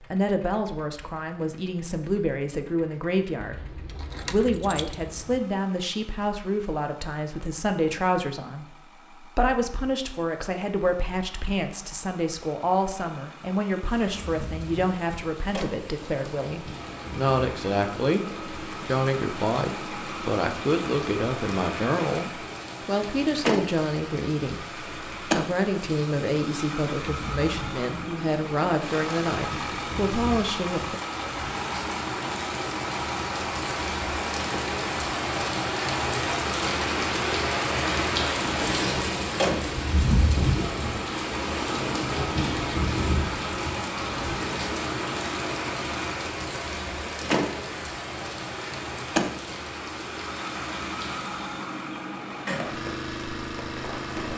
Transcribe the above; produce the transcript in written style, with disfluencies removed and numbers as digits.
Annetta Bell's worst crime was eating some blueberries that grew in the graveyard. Willie White had slid down the sheep house roof a lot of times with his Sunday trousers on. But I was punished for it because I had to wear patched pants to Sunday school all summer, and when you're punished for a thing you don't have to repent of it, declared Willie. Not exactly, Johnny replied, but I could look it up in my journal. While Peters and Johnny were eating, a writing team of AEC Public Information men who had arrived during the night were polishing